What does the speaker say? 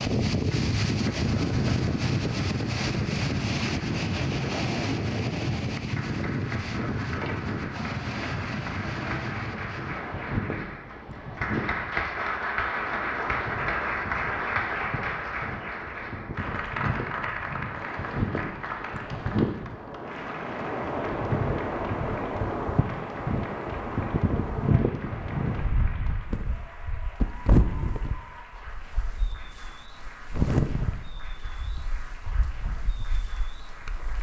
(no speech)